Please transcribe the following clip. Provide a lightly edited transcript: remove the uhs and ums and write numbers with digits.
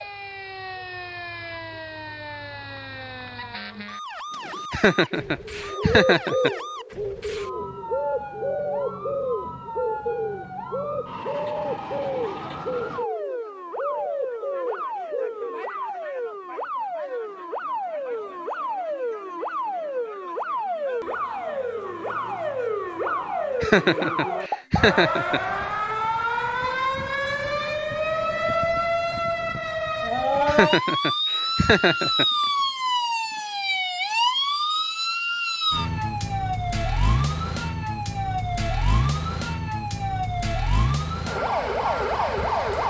(no speech)